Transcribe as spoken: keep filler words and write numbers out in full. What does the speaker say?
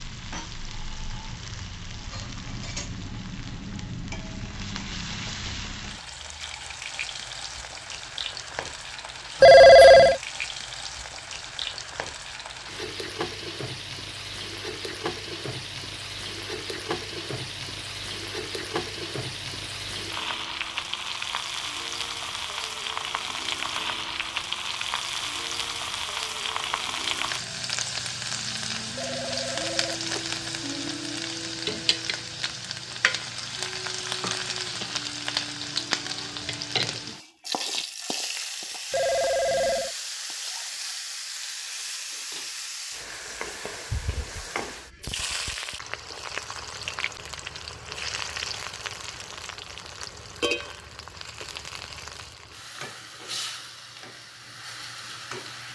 (no speech)